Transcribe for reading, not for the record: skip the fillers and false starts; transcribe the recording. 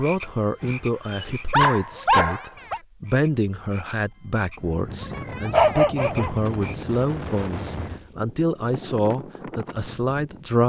brought her into a hypnoid state, bending her head backwards and speaking to her with slow voice until I saw that a slight drop